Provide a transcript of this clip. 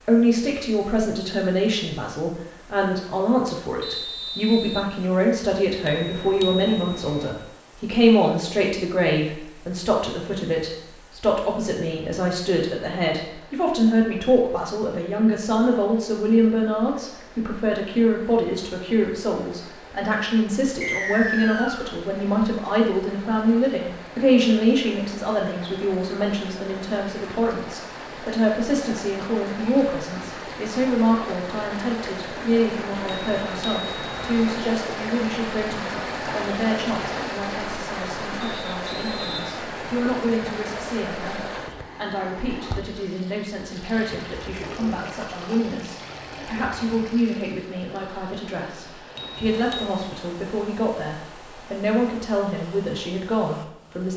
Only stick to your present determination, Basil, and I'll answer for it, you will be back in your own study at home before you are many months older." He came on straight to the grave, and stopped at the foot of it, stopped opposite me as I stood at the head. "You've often heard me talk, Basil, of a younger son of old Sir William Bernard's, who preferred a cure of bodies to a cure of souls, and actually insisted on working in a hospital when he might have idled in family living. Occasionally she mixes other names with yours and mentions them in terms of abhorrence, but her persistency in calling for your presence is so remarkable that I am tempted, merely from what I have heard myself, to suggest that you really should go to her, on the bare chance that you might exercise some tranquilizing influence. If you are not willing to risk seeing her, and I repeat that it is in no sense imperative that you should combat such unwillingness, perhaps you will communicate with me at my private address." She had left the hospital before he got there, and no one could tell him whither she had gone. From Mr.